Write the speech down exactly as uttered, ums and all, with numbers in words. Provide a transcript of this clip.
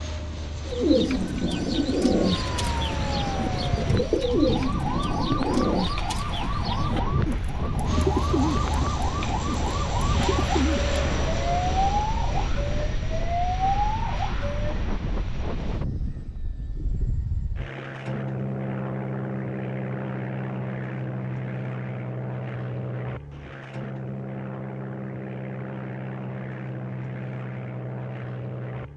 (no speech)